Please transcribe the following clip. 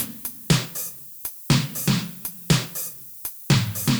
(no speech)